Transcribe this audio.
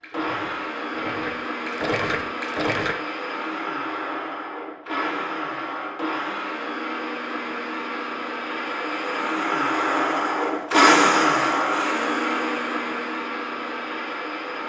(no speech)